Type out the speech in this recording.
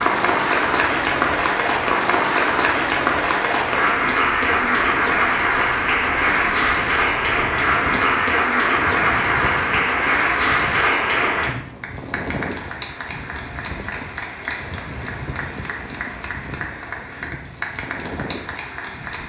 (no speech)